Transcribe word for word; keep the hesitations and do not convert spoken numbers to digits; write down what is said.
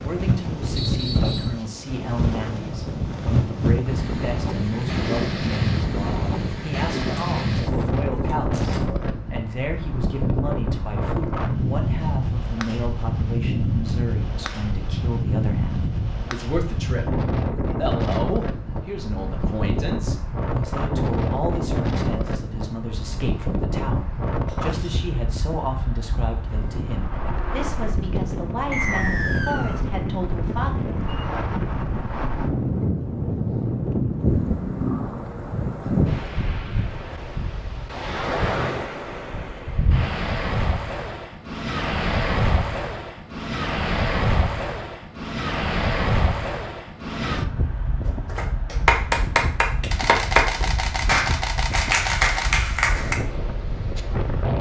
Worthington was succeeded by Colonel C. Allen Matthews, one of the bravest, best, and most beloved commanders of all. He asked for alms at the Royal Palace, and there he was given money to buy food. One half of the male population of Missouri was trying to kill the other half. It's worth the trip. Hello. Here's an old acquaintance. Winslow told all the circumstances of his mother's escape from the tower, just as she had so often described them to him. This was because the wise men of the forest had told her father.